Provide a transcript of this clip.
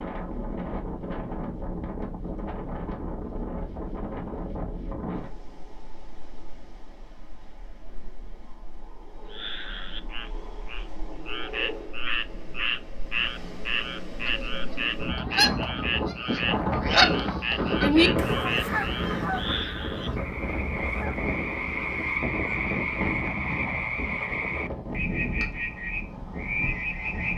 (no speech)